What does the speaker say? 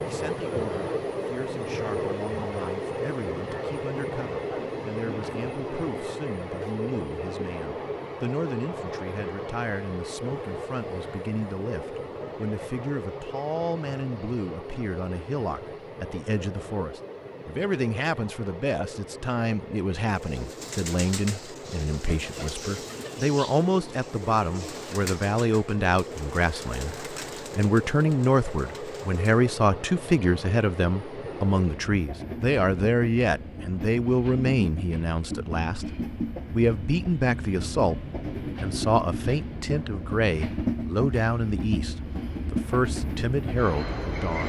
He sent the order, fierce and sharp along the line, for everyone to keep under cover, and there was ample proof soon that he knew his man. The Northern infantry had retired, and the smoke in front was beginning to lift, when the figure of a tall man in blue appeared on a hillock at the edge of the forest. "If everything happens for the best, it's time it was happening," said Langdon in an impatient whisper. They were almost at the bottom, where the valley opened out in grassland, and were turning northward when Harry saw two figures ahead of them among the trees. "They are there yet, and they will remain," he announced at last. "We have beaten back the assault, and saw a faint tint of gray low down in the east, the first timid herald of dawn."